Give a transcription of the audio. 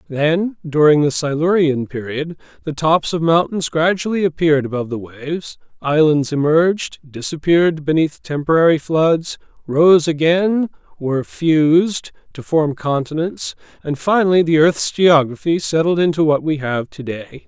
Then, during the Silurian period, the tops of mountains gradually appeared above the waves, islands emerged, disappeared beneath temporary floods, rose again, were fused to form continents, and finally the Earth's geography settled into what we have today.